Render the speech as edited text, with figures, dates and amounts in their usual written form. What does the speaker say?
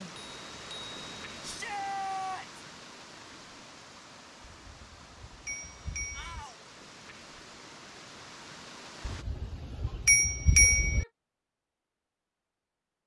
(no speech)